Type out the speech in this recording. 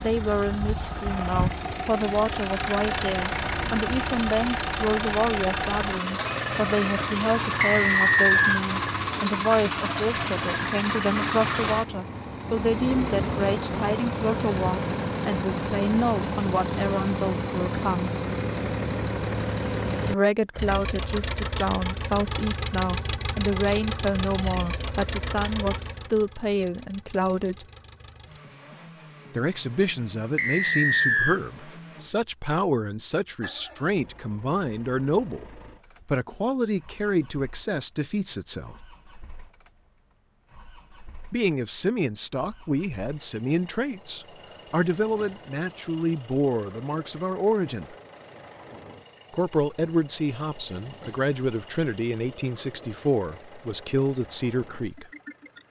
They were in midstream now, for the water was wide there. On the eastern bank were the warriors gathering, for they had beheld the faring of those men, and the voice of Wolfkettel came to them across the water. So they deemed that great tidings were toward, and would fain know on what errand those will come. The ragged cloud had drifted down southeast now, and the rain fell no more, but the sun was still pale and clouded. Their exhibitions of it may seem superb. Such power and such restraint combined are noble, but a quality carried to excess defeats itself. Being of simian stock, we had simian traits. Our development naturally bore the marks of our origin. Corporal Edward C. Hobson, a graduate of Trinity in 1864, was killed at Cedar Creek.